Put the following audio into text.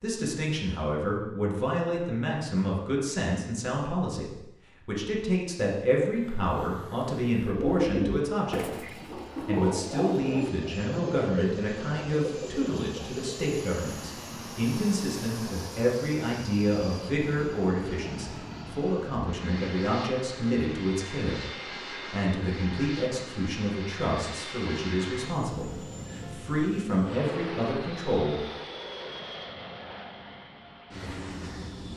This distinction, however, would violate the maxim of good sense and sound policy, which dictates that every power ought to be in proportion to its object, and would still leave the general government in a kind of tutelage to the state governments, inconsistent with every idea of vigor or efficiency, full accomplishment of the objects committed to its care, and to the complete execution of the trusts for which it is responsible, free from every other control